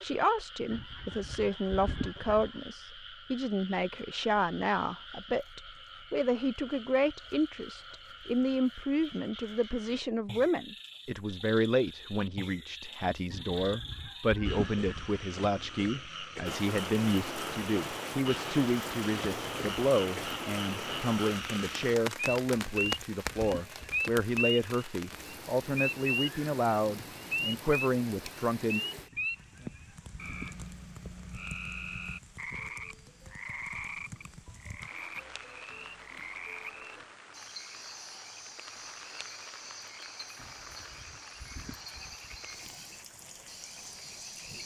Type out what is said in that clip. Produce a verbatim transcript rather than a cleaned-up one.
She asked him with a certain lofty coldness. He didn't make her shy now a bit, whether he took a great interest in the improvement of the position of women. It was very late when he reached Hattie's door, but he opened it with his latchkey, as he had been used to do. He was too weak to resist the blow, and, tumbling from the chair, fell limply to the floor, where he lay at her feet, alternately weeping aloud and quivering with drunken...